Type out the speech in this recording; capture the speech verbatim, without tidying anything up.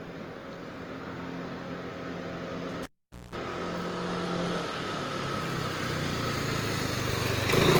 (no speech)